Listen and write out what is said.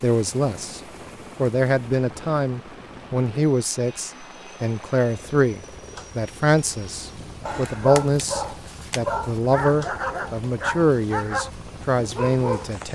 there was less, for there had been a time when he was 6 and Clara 3, that Francis, with a boldness that the lover of mature years tries vainly to attain,